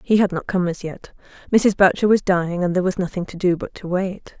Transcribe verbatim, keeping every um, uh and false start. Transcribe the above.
He had not come as yet. Missus Boucher was dying, and there was nothing to do but to wait.